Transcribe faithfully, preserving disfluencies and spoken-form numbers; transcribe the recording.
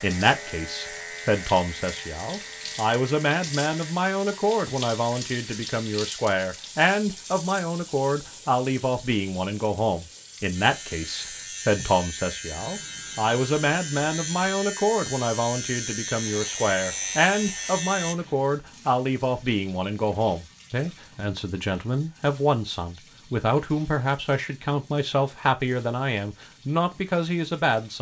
"In that case," said Tom Cecial, "I was a madman of my own accord when I volunteered to become your squire, and of my own accord I'll leave off being one and go home." "In that case," said Tom Cecial, "I was a madman of my own accord when I volunteered to become your squire, and of my own accord I'll leave off being one and go home." "I," answered the gentleman, "have one son, without whom perhaps I should count myself happier than I am, not because he is a bad son.